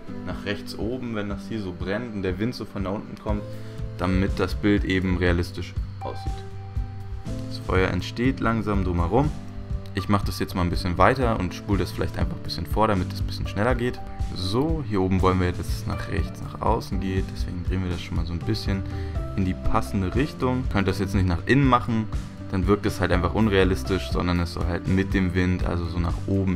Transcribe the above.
nach rechts oben, wenn das hier so brennt und der Wind so von da unten kommt, damit das Bild eben realistisch aussieht. Das Feuer entsteht langsam drumherum. Ich mache das jetzt mal ein bisschen weiter und spule das vielleicht einfach ein bisschen vor, damit es ein bisschen schneller geht. So, hier oben wollen wir, dass es nach rechts, nach außen geht. Deswegen drehen wir das schon mal so ein bisschen in die passende Richtung. Ihr könnt das jetzt nicht nach innen machen, dann wirkt es halt einfach unrealistisch, sondern es soll halt mit dem Wind, also so nach oben